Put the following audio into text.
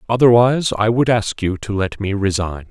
Otherwise, I would ask you to let me resign.